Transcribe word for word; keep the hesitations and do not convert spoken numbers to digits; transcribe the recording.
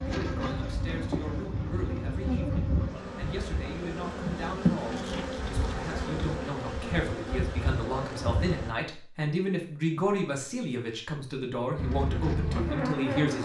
Going upstairs to your room early every evening, and yesterday you did not come down at all. So perhaps you don't know how carefully he has begun to lock himself in at night, and even if Grigory Vasilievich comes to the door, he won't open to him till he hears his